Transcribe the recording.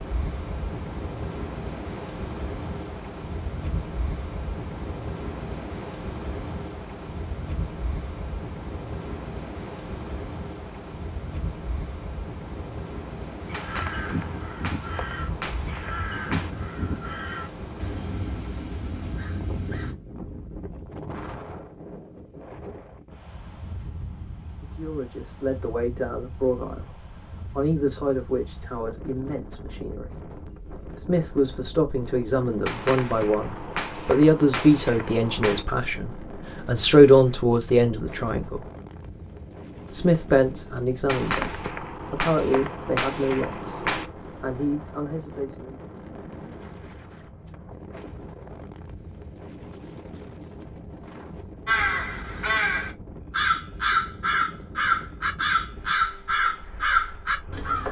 The geologist led the way down a broad aisle, on either side of which towered immense machinery. Smith was for stopping to examine them one by one, but the others vetoed the engineer's passion and strode on towards the end of the triangle. Smith bent and examined them. Apparently they had no locks, and he unhesitatingly